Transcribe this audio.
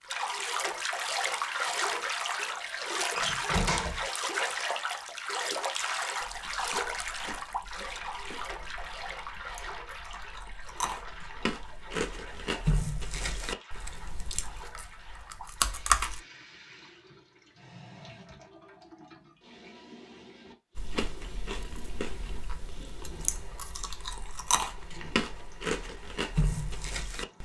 (no speech)